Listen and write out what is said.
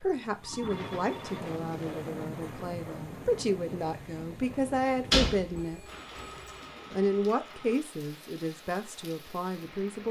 Perhaps you would have liked to go out into the road and play then, but you would not go because I had forbidden it. And in what cases it is best to apply the principle